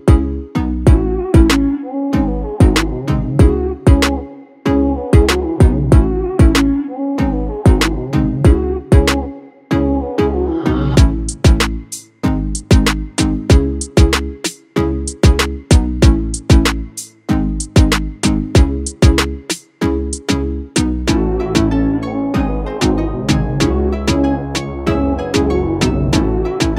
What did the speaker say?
(no speech)